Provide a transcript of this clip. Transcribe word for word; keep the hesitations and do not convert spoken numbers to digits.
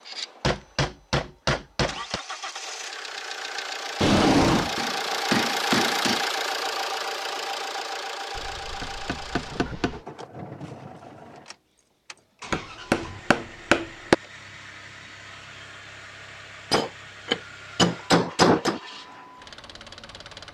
(no speech)